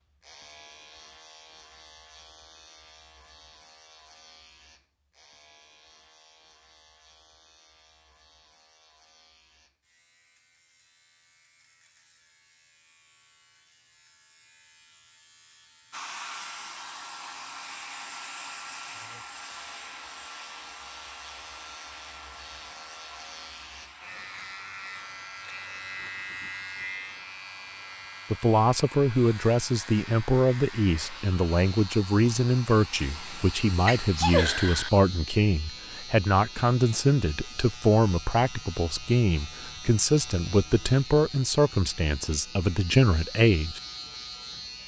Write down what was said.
The philosopher who addresses the Emperor of the East in the language of reason and virtue, which he might have used to a Spartan king, had not condescended to form a practicable scheme consistent with the temper and circumstances of a degenerate age.